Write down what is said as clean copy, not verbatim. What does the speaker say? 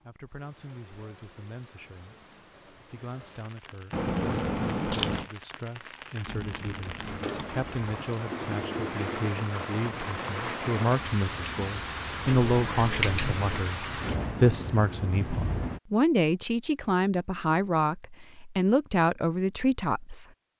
After pronouncing these words with immense assurance, he glanced down at her, distress, incertitude, and fear. Captain Mitchell had snatched up the occasion of leave taking to remark to Mrs. Gold, in a low, confidential mutter, "This marks an epoch." One day, Chi-Chi climbed up a high rock and looked out over the treetops.